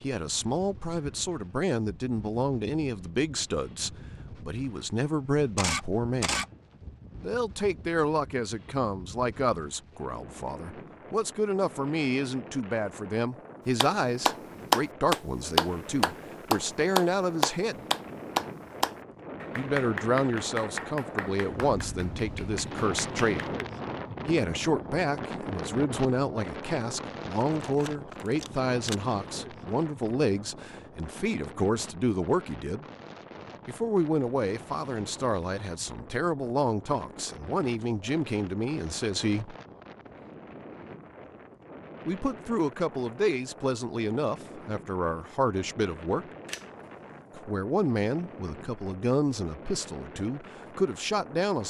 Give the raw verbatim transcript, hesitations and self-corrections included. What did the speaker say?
He had a small private sort of brand that didn't belong to any of the big studs, but he was never bred by a poor man. They'll take their luck as it comes, like others, growled Father. What's good enough for me isn't too bad for them. His eyes, great dark ones they were too, were staring out of his head. You better drown yourselves comfortably at once than take to this cursed trail. He had a short back, and his ribs went out like a cask, long quarter, great thighs and hocks, wonderful legs, and feet, of course, to do the work he did. Before we went away, Father and Starlight had some terrible long talks, and one evening Jim came to me and says he, "We put through a couple of days pleasantly enough after our hardish bit of work, where one man, with a couple of guns and a pistol or two, could have shot down a